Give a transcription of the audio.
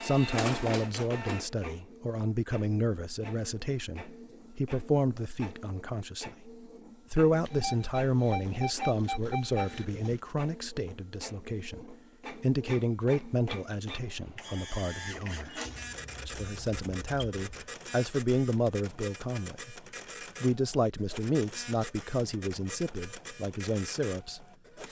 Sometimes, while absorbed in study or on becoming nervous at recitation, he performed the feat unconsciously. Throughout this entire morning his thumbs were observed to be in a chronic state of dislocation, indicating great mental agitation on the part of the owner. As for her sentimentality, as for being the mother of Bill Conway, we disliked Mr. Meeks not because he was insipid, like his own syrups,